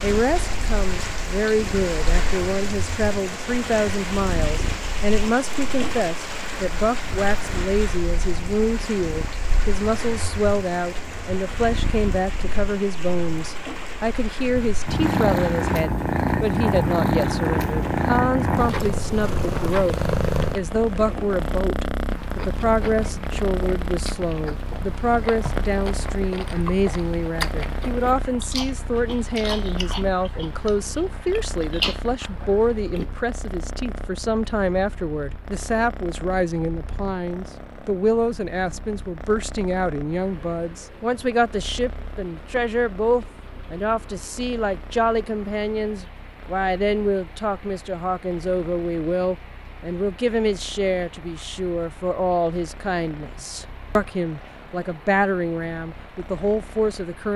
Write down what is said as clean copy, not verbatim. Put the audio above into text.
A rest comes very good after one has traveled 3,000 miles, and it must be confessed that Buck waxed lazy as his wounds healed. His muscles swelled out, and the flesh came back to cover his bones. I could hear his teeth rattle in his head, but he had not yet surrendered. Hans promptly snubbed the rope, as though Buck were a boat, but the progress shoreward was slow. The progress downstream amazingly rapid. He would often seize Thornton's hand in his mouth and close so fiercely that the flesh bore the impress of his teeth for some time afterward. The sap was rising in the pines. The willows and aspens were bursting out in young buds. Once we got the ship and treasure both, and off to sea like jolly companions, why then we'll talk Mr. Hawkins over, we will, and we'll give him his share, to be sure, for all his kindness. Struck him like a battering ram with the whole force of the current